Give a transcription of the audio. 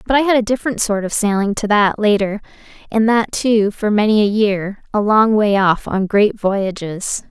But I had a different sort of sailing to that later, and that too for many a year, a long way off on great voyages.